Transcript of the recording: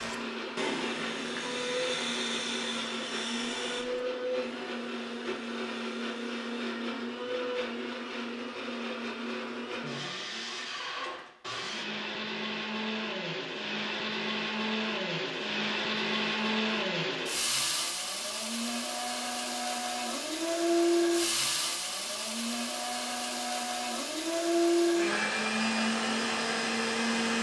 (no speech)